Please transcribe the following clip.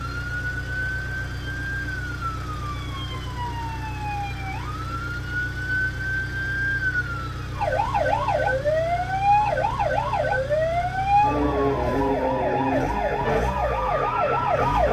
(no speech)